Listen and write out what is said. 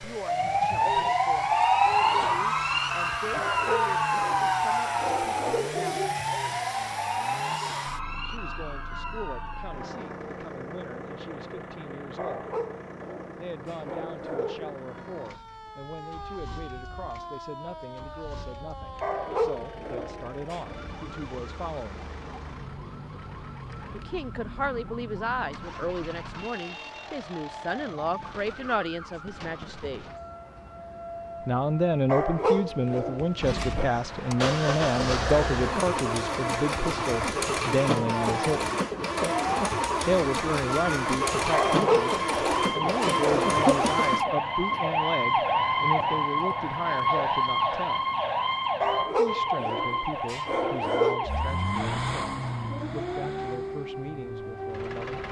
You are She was going to school at the county seat the coming winter, and she was 15 years old. They had gone down to a shallower ford, and when they two had waded across, they said nothing, and the girl said nothing. So Dale started on, the two boys following. The king could hardly believe his eyes when early the next morning, his new son-in-law craved an audience of His Majesty. Now and then an open feudsman with a Winchester passed, and many a man was belted with cartridges for the big pistol dangling on his hip. Dale was wearing riding boots and tight breeches, and many boys ran his eyes up boot and leg, and if they were lifted higher, Hale could not tell. It was strange when people whose lives tragically looked back to their first meetings with one another.